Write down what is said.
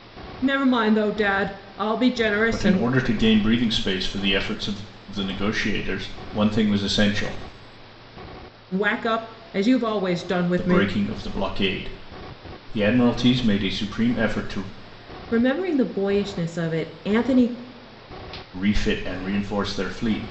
Never mind though, Dad. I'll be generous. But in order to gain breathing space for the efforts of the negotiators, one thing was essential. Whack up, as you've always done with me. The breaking of the blockade. The Admiralties made a supreme effort to... Remembering the boyishness of it, Anthony... refit and reinforce their fleet.